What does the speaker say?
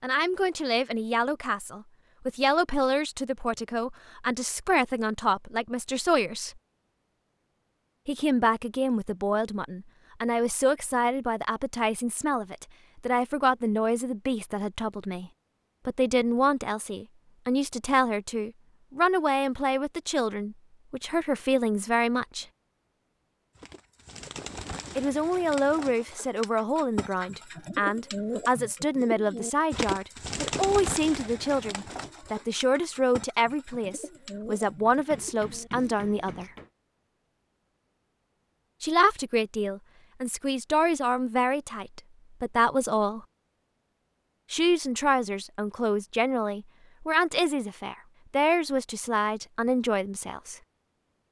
and I'm going to live in a yellow castle, with yellow pillars to the portico and a square thing on top, like Mr. Sawyer's." He came back again with the boiled mutton, and I was so excited by the appetising smell of it that I forgot the noise of the beast that had troubled me. But they didn't want Elsie, and used to tell her to run away and play with the children, which hurt her feelings very much. It was only a low roof set over a hole in the ground, and, as it stood in the middle of the side yard, it always seemed to the children that the shortest road to every place was up one of its slopes and down the other. She laughed a great deal, and squeezed Dorry's arm very tight, but that was all. Shoes and trousers, and clothes generally, were Aunt Izzie's affair. Theirs was to slide and enjoy themselves.